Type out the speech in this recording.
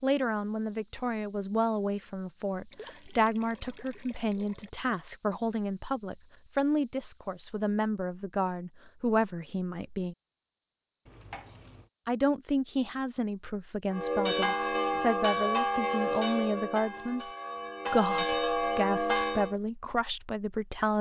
Later on, when the Victoria was well away from the fort, Dagmar took her companion to task for holding in public friendly discourse with a member of the guard, whoever he might be. "I don't think he has any proof against Baldos," said Beverly, thinking only of the guardsman. "God!" gasped Beverly, crushed by the brutality